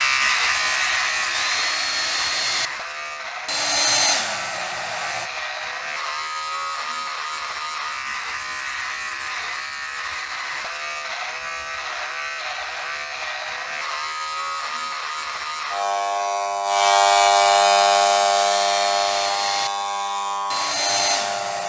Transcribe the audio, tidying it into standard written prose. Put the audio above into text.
(no speech)